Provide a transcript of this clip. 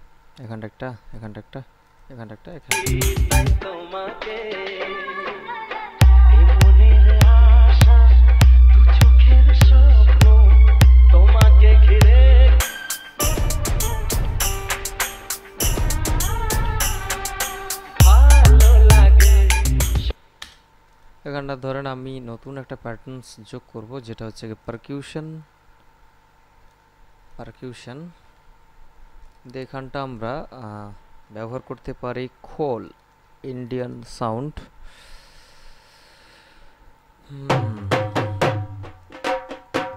এখানটা একটা এখানটা একটা এখানটা একটা এখানে তোমাকে এই মনের আশা দু চোখের স্বপ্ন তোমাকে ঘিরে ভালো লাগে এখানটা ধরেন আমি নতুন একটা প্যাটার্নস যোগ করব যেটা হচ্ছে পারকিউশন এখানটা আমরা ব্যবহার করতে পারি খোল ইন্ডিয়ান সাউন্ড